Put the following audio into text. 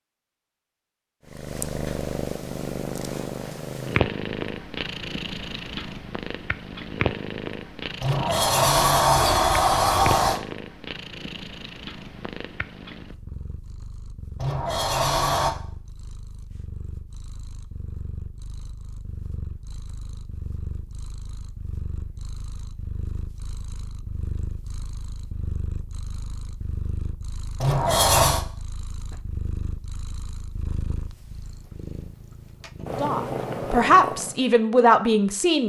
Perhaps even without being seen